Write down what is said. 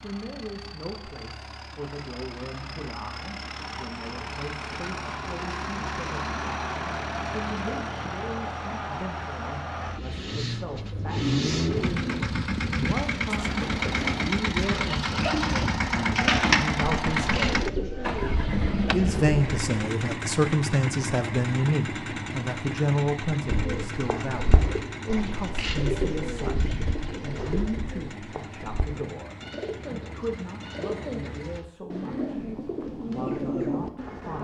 When there is no place for the glowworm to lie, when there is no space for the futility, when the nature is adventurer, lest herself fascinated, why can't you will It is vain to say that the circumstances have been unique, and that the general principle is still valid. Inconstancy is such, and you too shut the door. Could not love you so much. Love you not.